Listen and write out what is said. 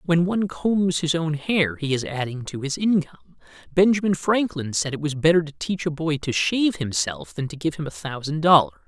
When one combs his own hair, he is adding to his income. Benjamin Franklin said it was better to teach a boy to shave himself than to give him $1,000.